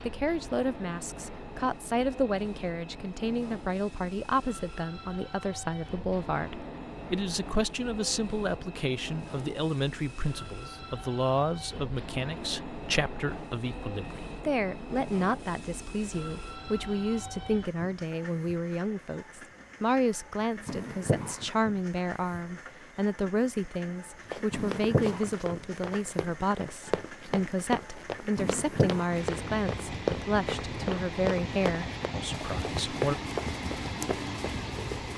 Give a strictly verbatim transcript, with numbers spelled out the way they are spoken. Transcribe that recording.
The carriage load of masks caught sight of the wedding carriage containing the bridal party opposite them on the other side of the boulevard. It is a question of a simple application of the elementary principles of the laws of mechanics, chapter of equilibrium. There, let not that displease you, which we used to think in our day when we were young folks. Marius glanced at Cosette's charming bare arm, and at the rosy things which were vaguely visible through the lace of her bodice, and Cosette, intercepting Marius's glance, blushed to her very hair. Surprise. What